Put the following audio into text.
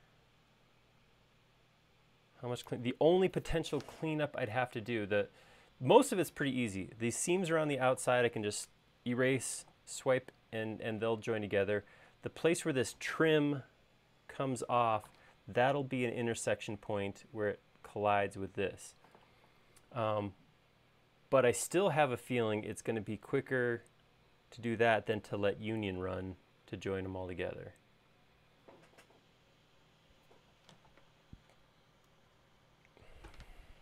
How much clean? The only potential cleanup I'd have to do, most of it's pretty easy. These seams around the outside I can just erase, swipe, and they'll join together. The place where this trim comes off, that'll be an intersection point where it collides with this. But I still have a feeling it's going to be quicker to do that than to let union run to join them all together.